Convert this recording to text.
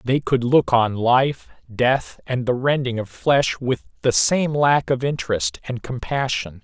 They could look on life, death, and the rending of flesh with the same lack of interest and compassion.